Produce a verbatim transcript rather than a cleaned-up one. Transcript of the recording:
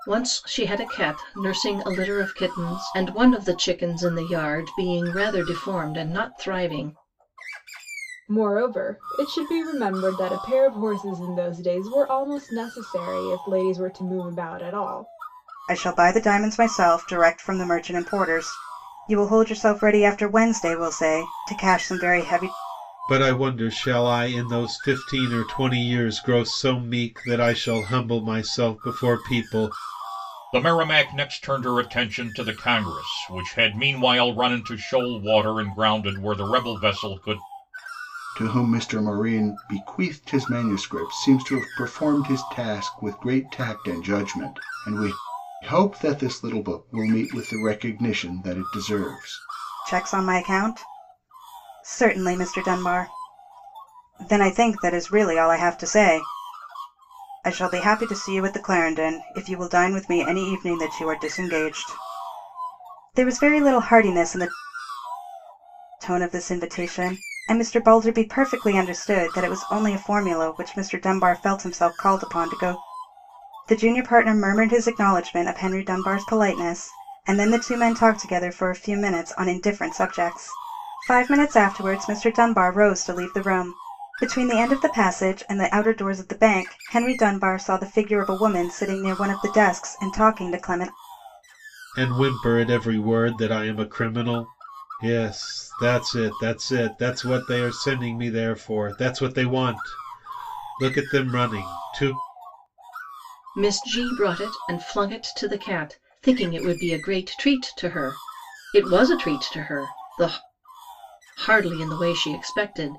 Once she had a cat nursing a litter of kittens, and one of the chickens in the yard being rather deformed and not thriving. Moreover, it should be remembered that a pair of horses in those days were almost necessary if ladies were to move about at all. I shall buy the diamonds myself, direct from the merchant importers. You will hold yourself ready after Wednesday, we'll say, to cash some very heavy... But I wonder, shall I in those fifteen or twenty years grow so meek that I shall humble myself before people? The Merrimac next turned her attention to the Congress, which had meanwhile run into shoal water and grounded where the rebel vessel could... To whom Mister Marine bequeathed his manuscript seems to have performed his task with great tact and judgment, and we hope that this little book will meet with the recognition that it deserves. Checks on my account? Certainly, Mister Dunbar. Then I think that is really all I have to say. I shall be happy to see you at the Clarendon, if you will dine with me any evening that you are disengaged. There was very little heartiness in the tone of this invitation, and Mister Balderby perfectly understood that it was only a formula which Mister Dunbar felt himself called upon to go. The junior partner murmured his acknowledgment of Henry Dunbar's politeness, and then the two men talked together for a few minutes on indifferent subjects. Five minutes afterwards Mister Dunbar rose to leave the room. Between the end of the passage and the outer doors of the bank, Henry Dunbar saw the figure of a woman sitting near one of the desks and talking to Clement. And whimper at every word that I am a criminal? Yes, that's it, that's it, that's what they are sending me there for, that's what they want. Look at them running, too. Miss G brought it and flung it to the cat, thinking it would be a great treat to her. It was a treat to her, though hardly in the way she expected.